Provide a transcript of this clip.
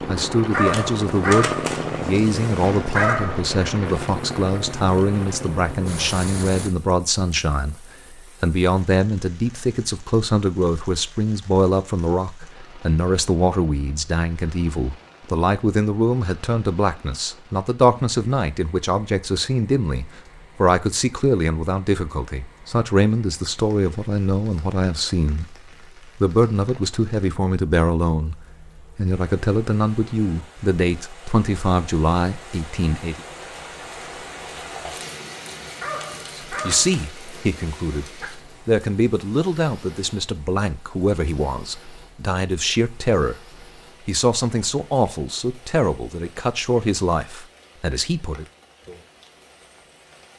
I stood at the edges of the wood, gazing at all the pomp and procession of the foxgloves towering amidst the bracken and shining red in the broad sunshine, and beyond them into deep thickets of close undergrowth where springs boil up from the rock and nourish the water weeds, dank and evil. The light within the room had turned to blackness, not the darkness of night in which objects are seen dimly, for I could see clearly and without difficulty. Such, Raymond, is the story of what I know and what I have seen. The burden of it was too heavy for me to bear alone, and yet I could tell it to none but you. The date, 25 July, 1880. You see, he concluded, there can be but little doubt that this Mr. Blank, whoever he was, died of sheer terror. He saw something so awful, so terrible, that it cut short his life, and as he put it,